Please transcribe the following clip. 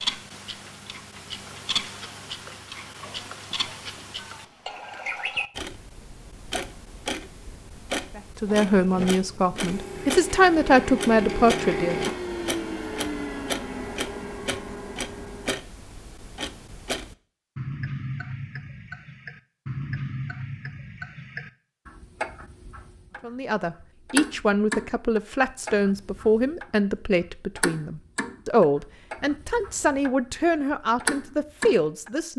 Back to their home on the escarpment. It is time that I took my departure, dear. From the other, each one with a couple of flat stones before him and the plate between them. Old, and Tant Sunny would turn her out into the fields this